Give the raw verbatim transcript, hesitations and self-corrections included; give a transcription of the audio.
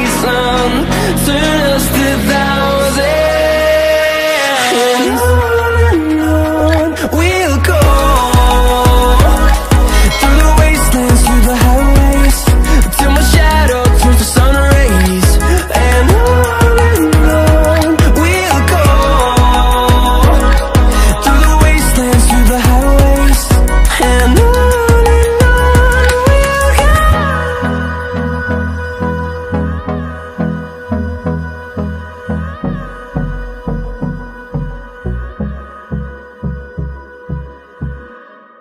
sun, turn us to thousands. On and on we'll go, through the wastelands, through the highways, till my shadow turns to sun rays. And on and on we'll go, through the wastelands, through the highways. And on and on we'll go.